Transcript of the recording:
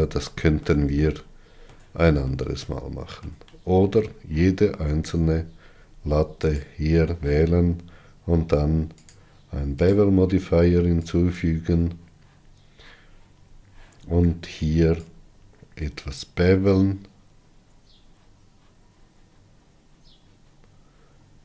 Das könnten wir ein anderes Mal machen. Oder jede einzelne Latte hier wählen und dann ein Bevel Modifier hinzufügen und hier etwas beveln.